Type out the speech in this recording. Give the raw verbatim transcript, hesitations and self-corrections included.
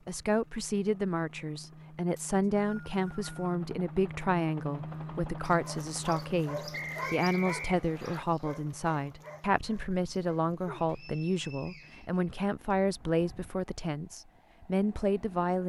A scout preceded the marchers, and at sundown camp was formed in a big triangle with the carts as a stockade, the animals tethered or hobbled inside. The captain permitted a longer halt than usual, and when campfires blazed before the tents, men played the violin